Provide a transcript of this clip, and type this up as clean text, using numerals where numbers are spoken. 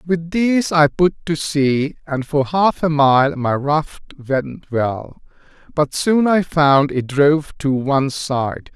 With these I put to sea, and for 1/2 mile my raft went well. But soon I found it drove to one side.